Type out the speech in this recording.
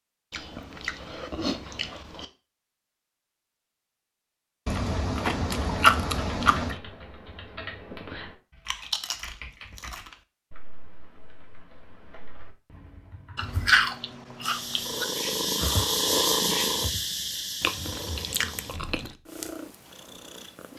(no speech)